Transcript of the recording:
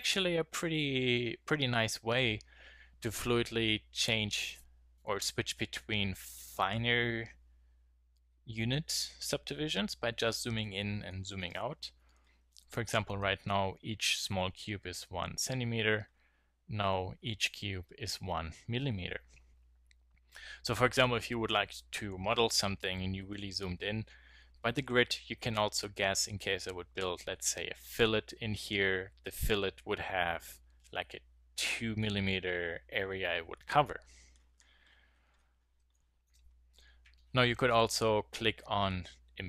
actually a pretty nice way to fluidly change or switch between finer unit subdivisions by just zooming in and zooming out. For example, right now each small cube is 1 centimeter. Now each cube is 1 millimeter. So for example, if you would like to model something and you really zoomed in by the grid, you can also guess, in case I would build, let's say, a fillet in here, the fillet would have like a 2 millimeter area it would cover. Now you could also click on